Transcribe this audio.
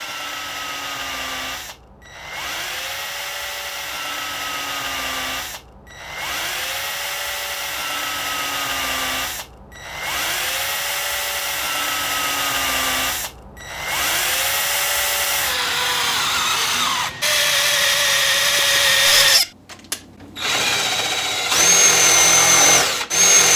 (no speech)